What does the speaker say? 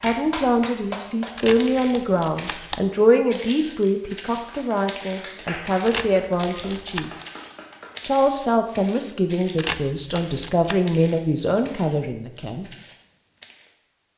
Having planted his feet firmly on the ground and drawing a deep breath, he cocked the rifle and covered the advancing chief. Charles felt some misgivings at first on discovering men of his own color in the camp.